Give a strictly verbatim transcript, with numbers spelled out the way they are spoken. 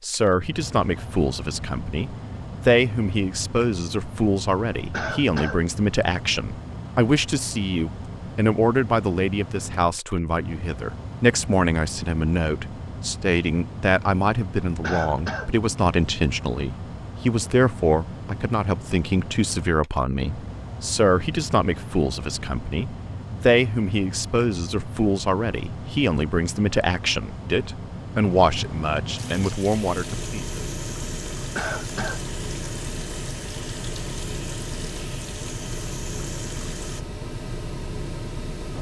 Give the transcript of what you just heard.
Sir, he does not make fools of his company. They whom he exposes are fools already. He only brings them into action. I wish to see you, and am ordered by the lady of this house to invite you hither. Next morning I sent him a note, stating that I might have been in the wrong, but it was not intentionally. He was therefore, I could not help thinking, too severe upon me. Sir, he does not make fools of his company. They whom he exposes are fools already. He only brings them into action. It, and wash it much, and with warm water to please it.